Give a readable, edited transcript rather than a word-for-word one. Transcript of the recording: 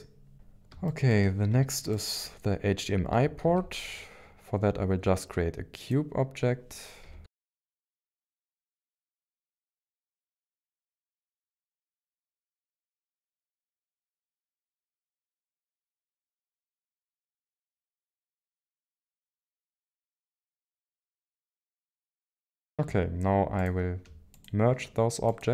Okay, the next is the HDMI port. For that I will just create a cube object. Okay, now I will merge those objects.